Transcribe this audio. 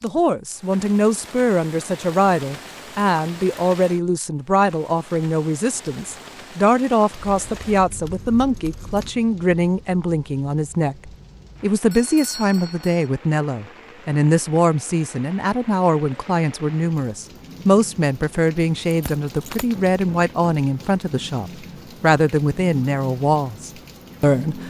The horse, wanting no spur under such a rider, and the already loosened bridle offering no resistance, darted off across the piazza with the monkey clutching, grinning, and blinking on his neck. It was the busiest time of the day with Nello, and in this warm season and at an hour when clients were numerous, most men preferred being shaved under the pretty red and white awning in front of the shop, rather than within narrow walls.